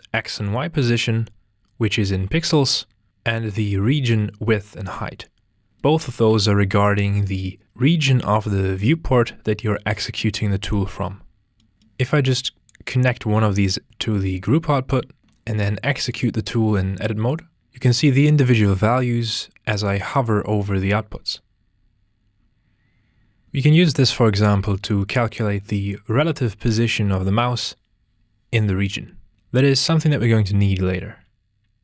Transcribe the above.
X and Y position, which is in pixels, and the region width and height. Both of those are regarding the region of the viewport that you're executing the tool from. If I just connect one of these to the group output and then execute the tool in edit mode, you can see the individual values as I hover over the outputs. We can use this, for example, to calculate the relative position of the mouse in the region. That is something that we're going to need later.